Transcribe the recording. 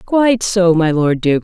"Quite so, my Lord Duke.